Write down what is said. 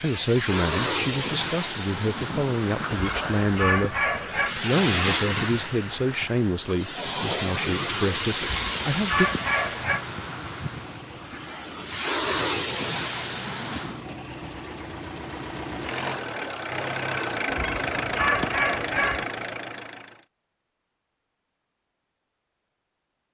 As a social matter, she was disgusted with her for following up the rich landowner, throwing herself at his head so shamelessly, was how she expressed it. I have bit